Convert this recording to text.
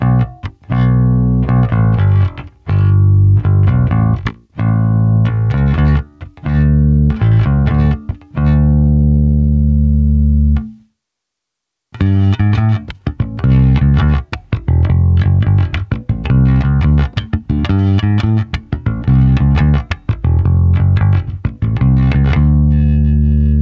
(no speech)